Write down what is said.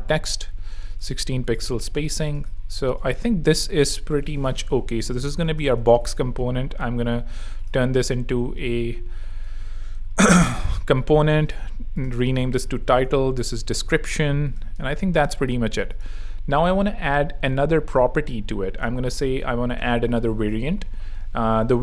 text, 16 pixel spacing. So I think this is pretty much okay. So this is going to be our box component. I'm going to turn this into a component and rename this to title. This is description, and I think that's pretty much it. Now I want to add another property to it. I'm going to say I want to add another variant. The